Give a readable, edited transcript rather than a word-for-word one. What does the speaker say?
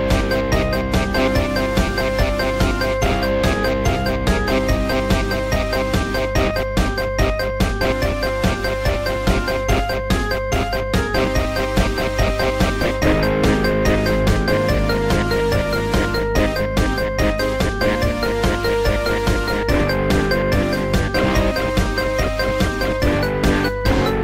(no speech)